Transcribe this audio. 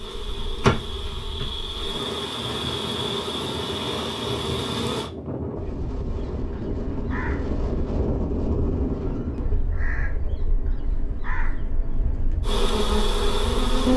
(no speech)